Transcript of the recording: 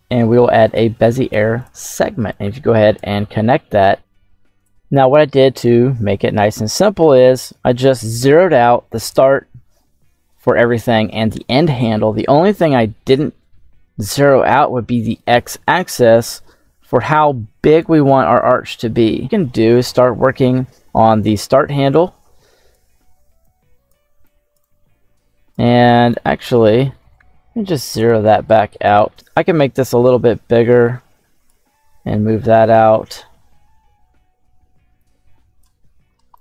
and we will add a Bezier segment. And if you go ahead and connect that, now what I did to make it nice and simple is I just zeroed out the start for everything and the end handle. The only thing I didn't zero out would be the x-axis for how big we want our arch to be. What you can do is start working on the start handle. And actually, let me just zero that back out. I can make this a little bit bigger and move that out.